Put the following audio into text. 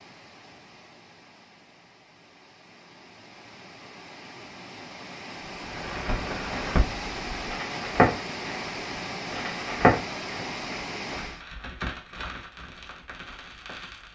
(no speech)